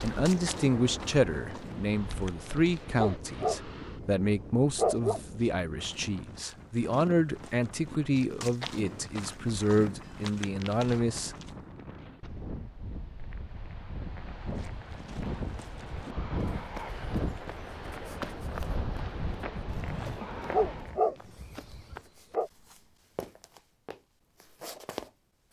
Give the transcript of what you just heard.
an undistinguished cheddar named for the 3 counties that make most of the Irish cheese. The honored antiquity of it is preserved in the anonymous